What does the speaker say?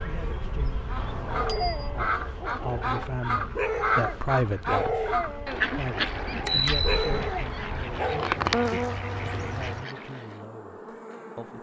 of the family, that private life. Private. And yet, so, our liberty low.